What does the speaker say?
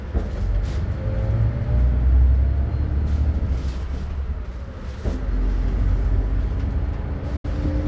(no speech)